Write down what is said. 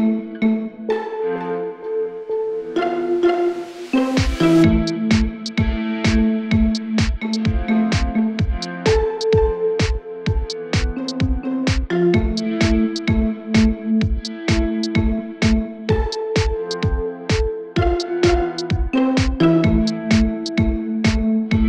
(no speech)